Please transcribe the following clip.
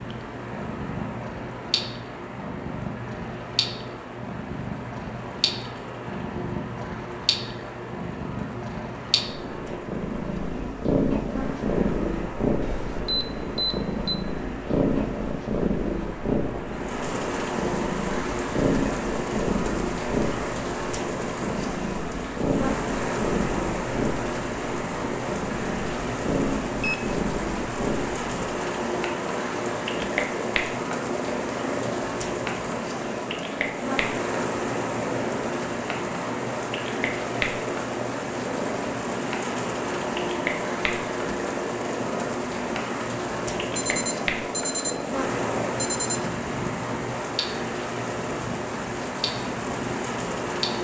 (no speech)